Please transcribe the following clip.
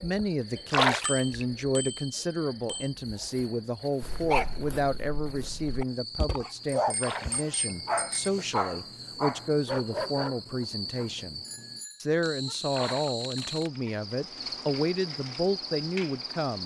Many of the king's friends enjoyed a considerable intimacy with the whole court without ever receiving the public stamp of recognition socially, which goes with a formal presentation. There and saw it all and told me of it, awaited the bolt they knew would come.